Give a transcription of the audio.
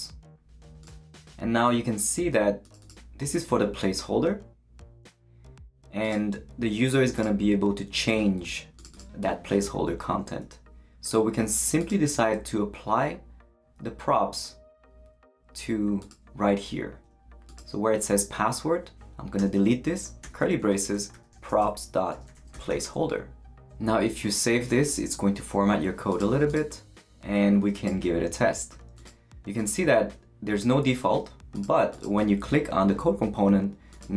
And now you can see that this is for the placeholder, and the user is going to be able to change that placeholder content. So we can simply decide to apply the props to right here. So where it says password, I'm going to delete this, curly braces, props.placeholder. Now if you save this, it's going to format your code a little bit, and we can give it a test. You can see that there's no default, but when you click on the code component,